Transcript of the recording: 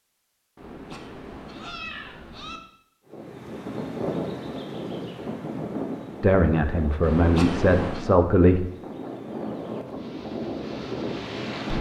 Staring at him for a moment, said sulkily,